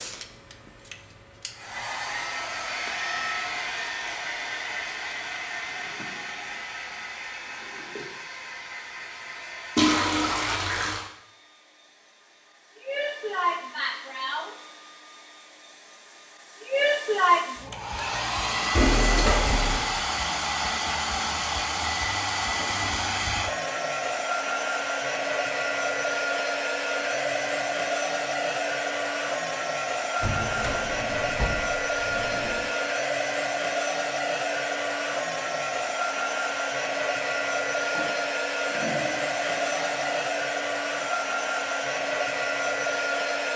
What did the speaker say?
(no speech)